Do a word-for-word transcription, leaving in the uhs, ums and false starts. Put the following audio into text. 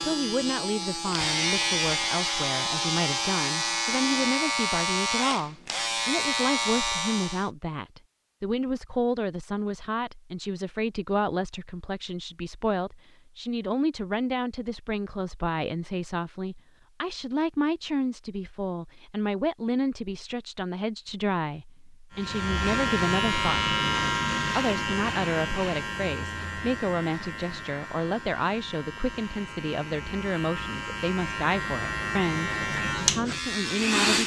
Though he would not leave the farm and look for work elsewhere, as he might have done, for then he would never see Barty Lake at all. And what was life worth to him without that? The wind was cold or the sun was hot, and she was afraid to go out lest her complexion should be spoiled. She need only to run down to the spring close by and say softly, "I should like my churns to be full, and my wet linen to be stretched on the hedge to dry," and she need never give another thought to the matter. Others cannot utter a poetic phrase, make a romantic gesture, or let their eyes show the quick intensity of their tender emotions if they must die for it. Friends, constantly in and out of